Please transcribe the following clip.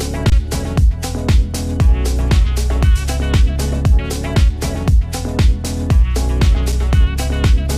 (no speech)